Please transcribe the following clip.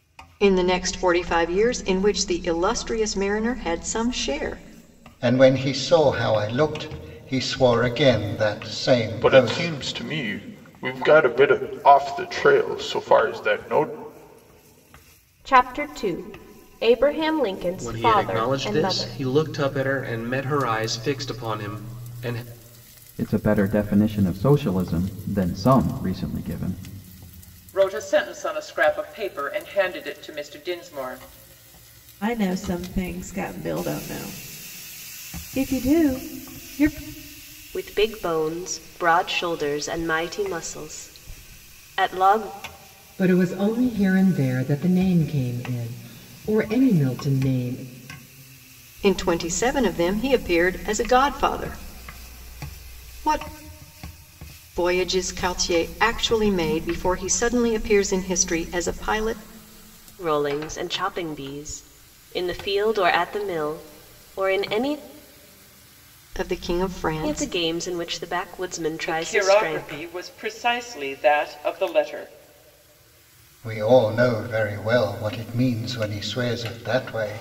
in the next 45 years, in which the illustrious mariner had some share. And when he saw how I looked, he swore again that same oath. But it seems to me we've got a bit off the trail so far as that note. Chapter 2. Abraham Lincoln's father and mother. When he had acknowledged this, he looked up at her and met her eyes fixed upon him, and... It's a better definition of socialism than some recently given. Wrote a sentence on a scrap of paper and handed it to Mr. Dinsmore. I know some things Scott Bill don't know. If you do, you're... With big bones, broad shoulders, and mighty muscles. At log... But it was only here and there that the name came in, or any Milton name. In 27 of them he appeared as a godfather. What voyages Cartier actually made before he suddenly appears in history as a pilot? Rollings and chopping bees, in the field or at the mill, or in any of the King of France. It's the games in which the backwoodsman tries his strength. The chirography was precisely that of the letter. We all know very well what it means when he swears it that way.